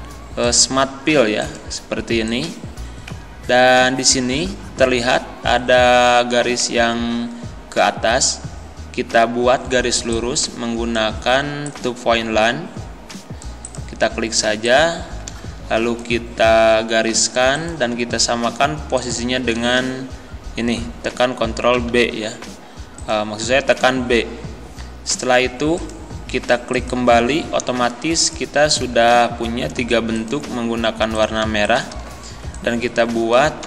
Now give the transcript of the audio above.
smart peel ya, seperti ini. Dan di sini terlihat ada garis yang ke atas. Kita buat garis lurus menggunakan 2 point line. Kita klik saja, lalu kita gariskan dan kita samakan posisinya dengan ini. Tekan Ctrl B ya. Maksud saya tekan B. Setelah itu kita klik kembali, otomatis kita sudah punya 3 bentuk menggunakan warna merah. Dan kita buat